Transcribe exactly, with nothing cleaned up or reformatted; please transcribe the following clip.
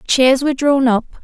Chairs were drawn up,